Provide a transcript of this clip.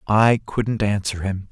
I couldn't answer him.